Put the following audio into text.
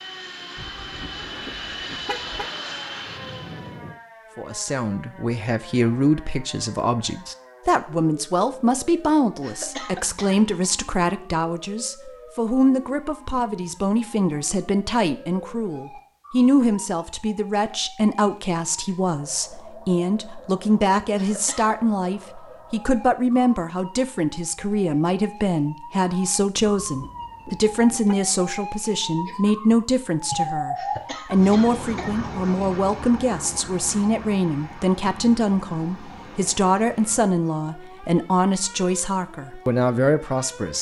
For a sound, we have here rude pictures of objects. That woman's wealth must be boundless, exclaimed aristocratic dowagers, for whom the grip of poverty's bony fingers had been tight and cruel. He knew himself to be the wretch and outcast he was, and, looking back at his start in life, he could but remember how different his career might have been had he so chosen. The difference in their social position made no difference to her, and no more frequent or more welcome guests were seen at Raynham than Captain Duncombe, his daughter and son-in-law, and honest Joyce Harker. We're now very prosperous.